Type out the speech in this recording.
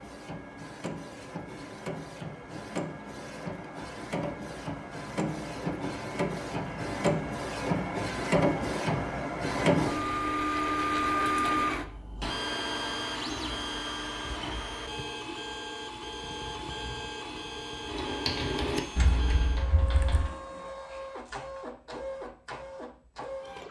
(no speech)